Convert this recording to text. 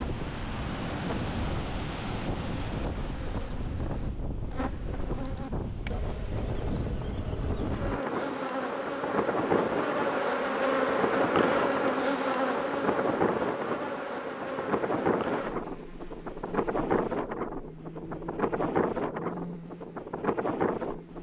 (no speech)